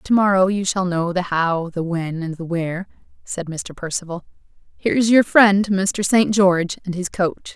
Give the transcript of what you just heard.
"Tomorrow you shall know the how, the when, and the where," said Mr. Percival. "Here's your friend, Mr. St. George, and his coach."